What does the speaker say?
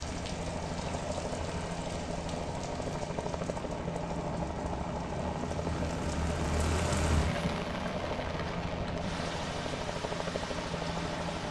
(no speech)